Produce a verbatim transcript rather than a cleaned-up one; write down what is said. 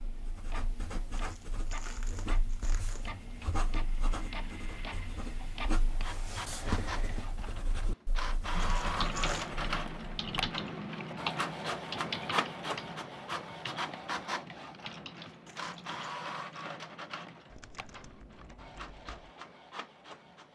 (no speech)